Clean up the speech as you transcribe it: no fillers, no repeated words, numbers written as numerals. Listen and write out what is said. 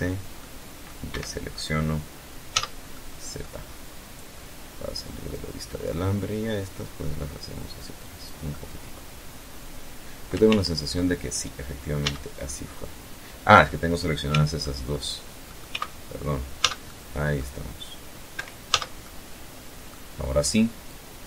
deselecciono Z para salir de la vista de alambre, y a estas pues las hacemos hacia atrás un poquito. Yo tengo la sensación de que sí, efectivamente así fue. Es que tengo seleccionadas esas dos, perdón, ahí estamos. Ahora sí,